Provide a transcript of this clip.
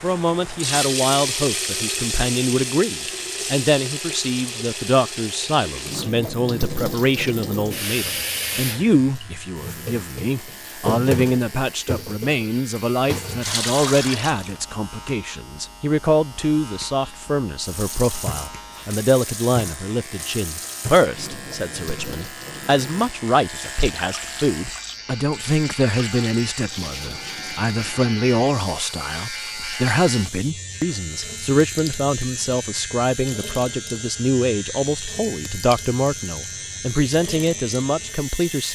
For a moment he had a wild hope that his companion would agree, and then he perceived that the doctor's silence meant only the preparation of an ultimatum. "And you, if you will forgive me, are living in the patched-up remains of a life that had already had its complications." He recalled, too, the soft firmness of her profile and the delicate line of her lifted chin. "First," said Sir Richmond, "as much right as a pig has to food." "I don't think there has been any stepmother, either friendly or hostile. There hasn't been." Reasons. Sir Richmond found himself ascribing the project of this new age almost wholly to Dr. Martineau, and presenting it as a much completer